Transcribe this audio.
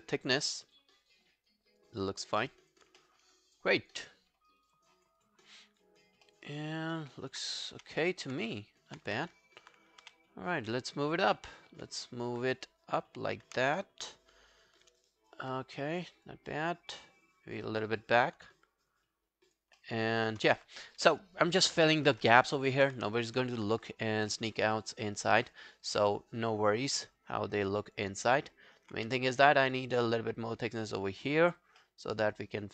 thickness. It looks fine. Great. And looks okay to me. Not bad. Alright, let's move it up. Let's move it up like that. Okay, not bad. Maybe a little bit back. And yeah, so I'm just filling the gaps over here. Nobody's going to look and sneak out inside, so no worries how they look inside. The main thing is that I need a little bit more thickness over here so that we can